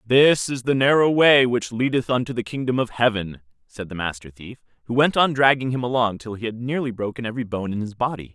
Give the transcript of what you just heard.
"This is the narrow way which leadeth unto the kingdom of heaven," said the master thief, who went on dragging him along till he had nearly broken every bone in his body.